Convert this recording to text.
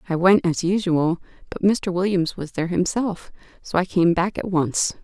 I went as usual, but Mr. Williams was there himself, so I came back at once.